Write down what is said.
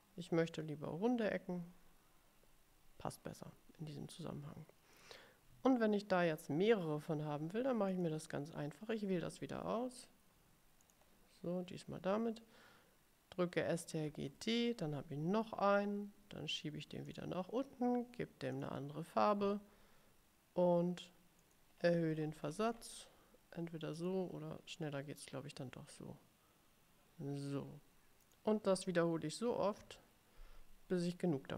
Ich möchte lieber runde Ecken. Passt besser in diesem Zusammenhang. Und wenn ich da jetzt mehrere von haben will, dann mache ich mir das ganz einfach. Ich wähle das wieder aus. So, diesmal damit. Drücke STRG-D, dann habe ich noch einen. Dann schiebe ich den wieder nach unten, gebe dem eine andere Farbe und erhöhe den Versatz. Entweder so oder schneller geht es, glaube ich, dann doch so. So. Und das wiederhole ich so oft, bis ich genug davon habe.